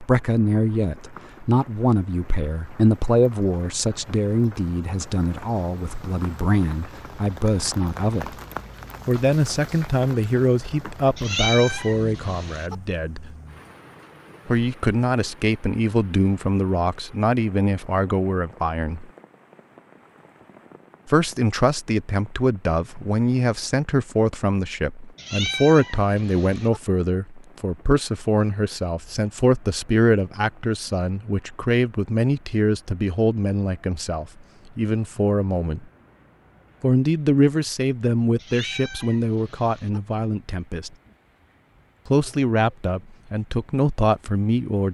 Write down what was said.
Breca ne'er yet, not one of you pair. In the play of war such daring deed has done it all with bloody brand. I boast not of it. For then a second time the heroes heaped up a barrow for a comrade dead. For ye could not escape an evil doom from the rocks, not even if Argo were of iron. First entrust the attempt to a dove, when ye have sent her forth from the ship. And for a time they went no further, for Persephone herself sent forth the spirit of Actor's son, which craved with many tears to behold men like himself, even for a moment. For indeed the rivers saved them with their ships when they were caught in a violent tempest, closely wrapped up, and took no thought for meat or